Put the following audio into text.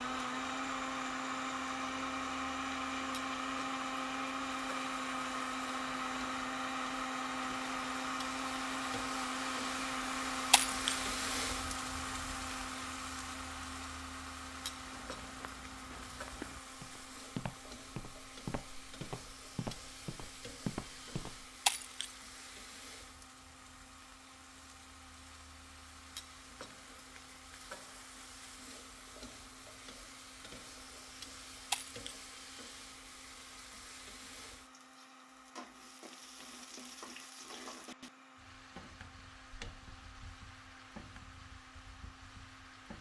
(no speech)